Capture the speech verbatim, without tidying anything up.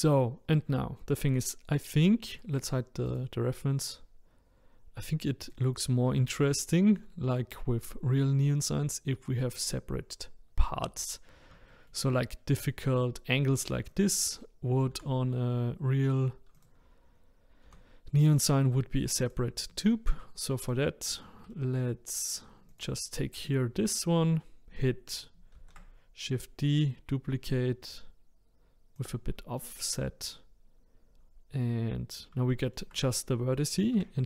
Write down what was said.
So, and now the thing is, I think, let's hide the, the reference. I think it looks more interesting, like with real neon signs, if we have separate parts. So like difficult angles like this would on a real neon sign would be a separate tube. So for that, let's just take here this one, hit Shift D, duplicate with a bit offset. And now we get just the vertice, and